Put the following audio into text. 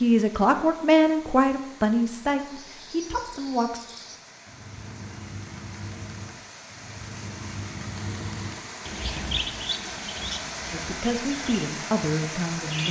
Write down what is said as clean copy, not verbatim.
He's a clockwork man and quite a funny sight. He talks and walks. Just because we feed him other kinds of